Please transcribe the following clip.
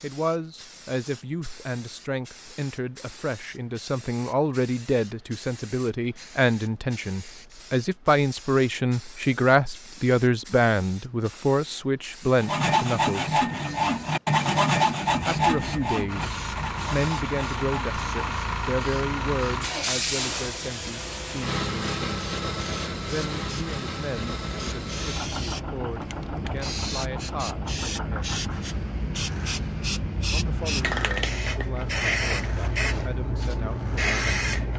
It was as if youth and strength entered afresh into something already dead to sensibility and intention. As if by inspiration, she grasped the other's band with a force which blenched the knuckles. After a few days, men began to grow desperate. Their very words, as well as their senses, seemed to impinge. Then he and his men, with a stick he had forged, began to fly it high overhead. On the following day, a little after 4 o'clock, Adam set out for home.